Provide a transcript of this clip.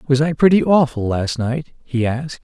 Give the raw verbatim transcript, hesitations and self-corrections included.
"Was I pretty awful last night?" he asked.